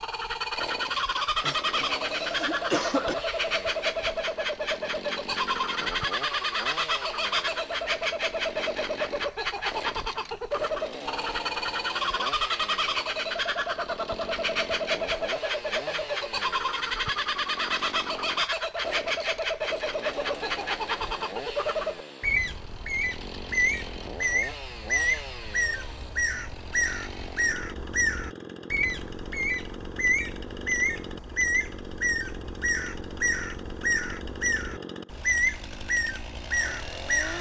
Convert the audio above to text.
(no speech)